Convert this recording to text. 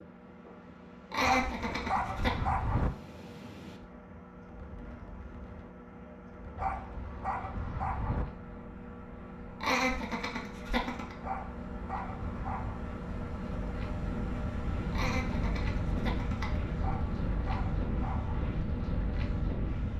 (no speech)